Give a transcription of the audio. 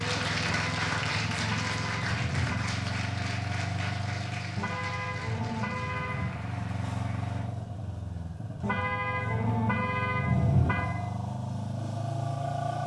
(no speech)